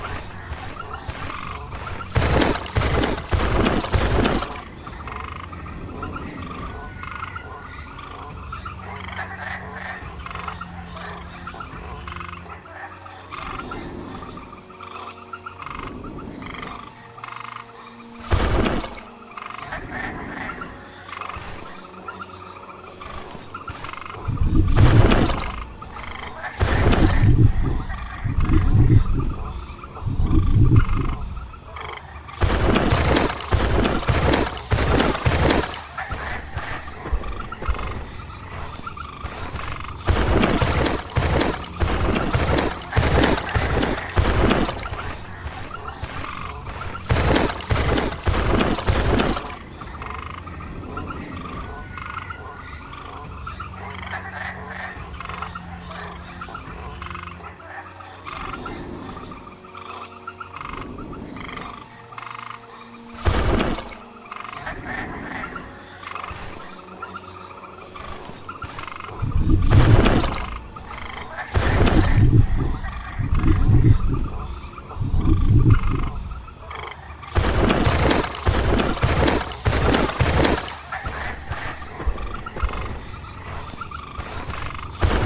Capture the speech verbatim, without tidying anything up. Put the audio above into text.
(no speech)